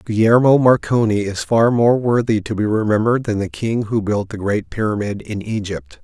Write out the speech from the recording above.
Guglielmo Marconi is far more worthy to be remembered than the king who built the Great Pyramid in Egypt.